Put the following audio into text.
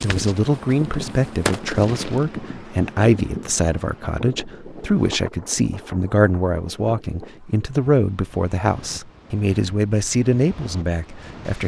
There was a little green perspective of trellis work and ivy at the side of our cottage, through which I could see, from the garden where I was walking, into the road before the house. He made his way by sea to Naples and back, after